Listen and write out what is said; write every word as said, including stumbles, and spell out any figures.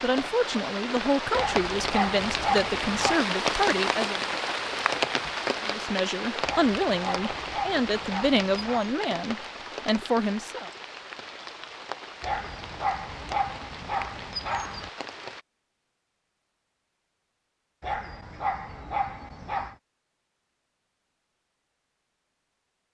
But unfortunately, the whole country was convinced that the Conservative Party, as a this measure, unwillingly, and at the bidding of one man, and for himself.